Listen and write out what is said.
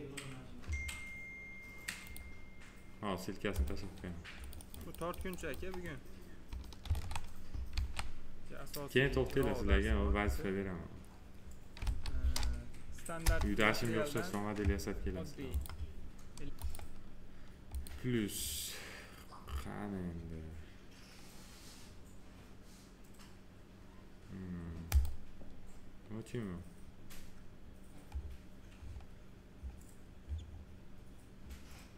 Ha, silkəsini təsəkkür. Bu tortguncha aka bugun. Keyin to'xtaylasizlarga vazifa beraman. Standart. Uydashim yo'qsa shu model yasab kelasiz. Plus qani endi. Ochimi?